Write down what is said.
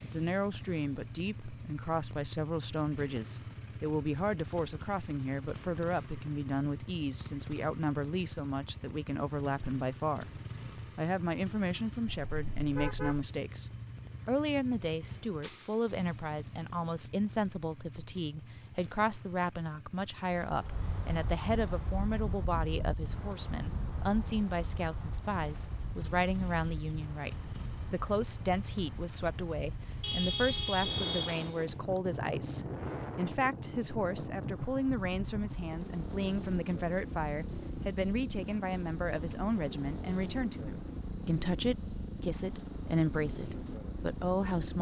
It's a narrow stream, but deep and crossed by several stone bridges. It will be hard to force a crossing here, but further up it can be done with ease since we outnumber Lee so much that we can overlap him by far. I have my information from Shepard, and he makes no mistakes. Earlier in the day, Stuart, full of enterprise and almost insensible to fatigue, had crossed the Rappahannock much higher up, and at the head of a formidable body of his horsemen, unseen by scouts and spies, was riding around the Union right. The close, dense heat was swept away, and the first blasts of the rain were as cold as ice. In fact, his horse, after pulling the reins from his hands and fleeing from the Confederate fire, had been retaken by a member of his own regiment and returned to him. You can touch it, kiss it, and embrace it, but oh, how small